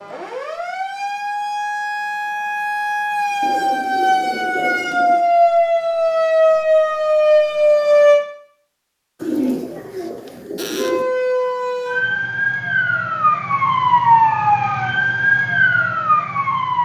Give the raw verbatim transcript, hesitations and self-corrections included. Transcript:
(no speech)